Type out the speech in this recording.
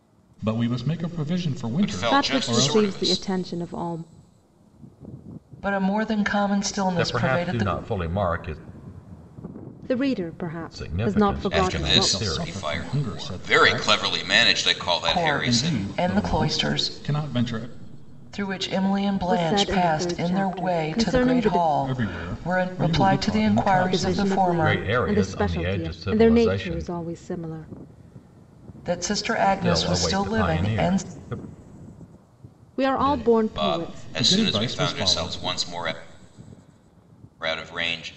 But we must make a provision for winter. That which receives the attention of all. But a more than common stillness pervaded the... not fully mark is... The reader, perhaps, has not forgotten after this fire. Very cleverly managed, I call that, Harrison. And the cloisters, cannot venture through which Emily and Blanche passed in their way to the great hall, were in reply to the inquiries of the former, and the specialty, and their nature is always similar. That Sister Agnes was still living, and... We are all born poets. As soon as we found ourselves once more out of range,